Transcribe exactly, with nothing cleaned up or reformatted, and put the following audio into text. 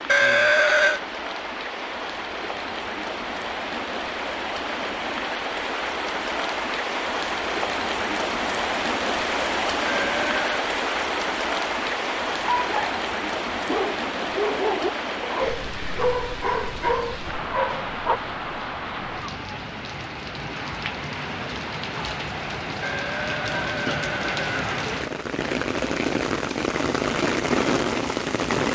(no speech)